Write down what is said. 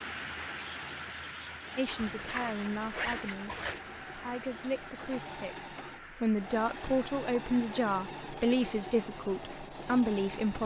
Nations of hell in last agony. Tigers lick the crucifix. When the dark portal opens ajar, belief is difficult, unbelief impossible.